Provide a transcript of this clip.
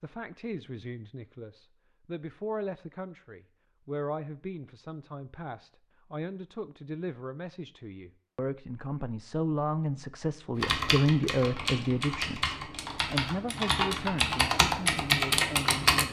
"The fact is," resumed Nicholas, "that before I left the country, where I have been for some time past, I undertook to deliver a message to you." Worked in companies so long and successfully at killing the earth as the Egyptians, and never has the return to